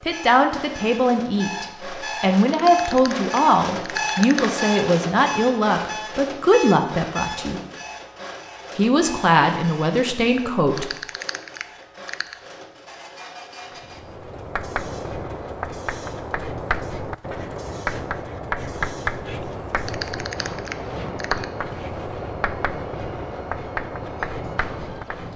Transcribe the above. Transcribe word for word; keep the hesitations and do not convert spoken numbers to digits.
Sit down to the table and eat. And when I have told you all, you will say it was not ill luck, but good luck that brought you. He was clad in a weather-stained coat.